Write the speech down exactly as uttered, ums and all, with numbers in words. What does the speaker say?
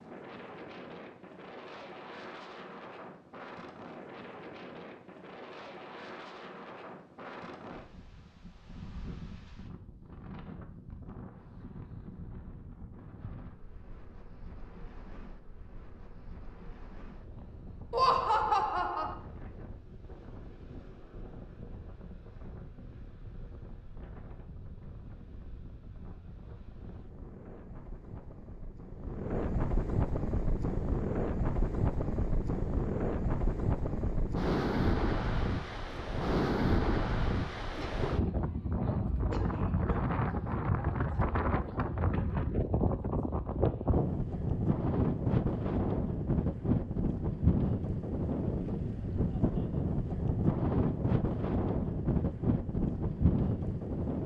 (no speech)